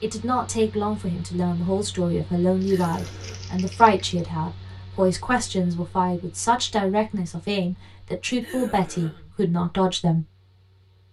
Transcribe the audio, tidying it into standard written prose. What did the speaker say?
It did not take long for him to learn the whole story of her lonely ride and the fright she had had, for his questions were fired with such directness of aim that truthful Betty could not dodge them.